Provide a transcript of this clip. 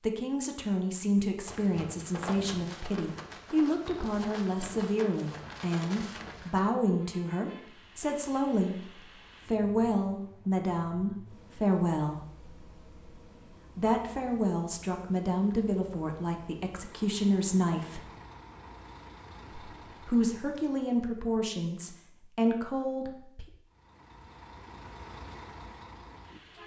The king's attorney seemed to experience a sensation of pity. He looked upon her less severely, and, bowing to her, said slowly, "Farewell, madame, farewell." That farewell struck Madame de Villefort like the executioner's knife, whose Herculean proportions and cold